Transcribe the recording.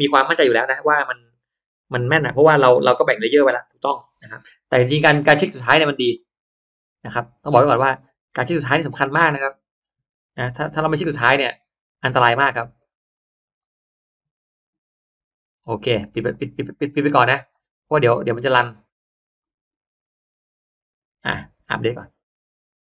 มีความมั่นใจอยู่แล้วนะว่ามันแม่นนะเพราะว่าเราก็แบ่งเลเยอร์ไว้แล้วถูกต้องนะครับแต่จริงๆการเช็คสุดท้ายเนี่ยมันดีนะครับต้องบอกไว้ก่อนว่าการเช็คสุดท้ายนี่สำคัญมากนะครับนะถ้าเราไม่เช็คสุดท้ายเนี่ยอันตรายมากครับโอเคปิดไปก่อนนะเพราะเดี๋ยวมันจะรันอัปเดตก่อน